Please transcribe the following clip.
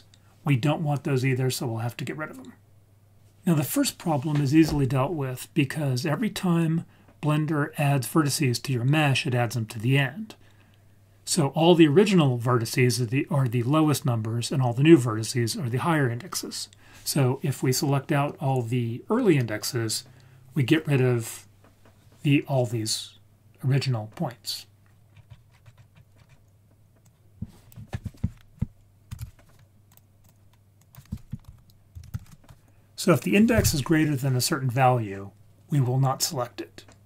We don't want those either, so we'll have to get rid of them. Now the first problem is easily dealt with because every time Blender adds vertices to your mesh, it adds them to the end. So all the original vertices are the lowest numbers, and all the new vertices are the higher indexes. So if we select out all the early indexes, we get rid of all these original points. So if the index is greater than a certain value, we will not select it.